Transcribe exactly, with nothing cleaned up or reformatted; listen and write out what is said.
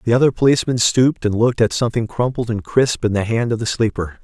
The other policeman stooped and looked at something crumpled and crisp in the hand of the sleeper.